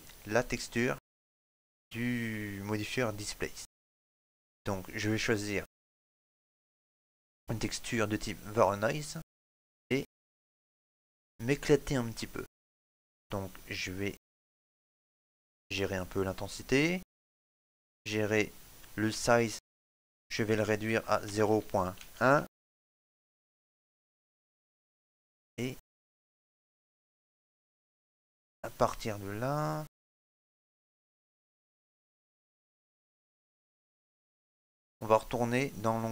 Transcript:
la texture du modifier Displace. Donc je vais choisir une texture de type Voronoi et m'éclater un petit peu. Donc je vais gérer un peu l'intensité, gérer le size, je vais le réduire à 0.1 et à partir de là, on va retourner dans l'onglet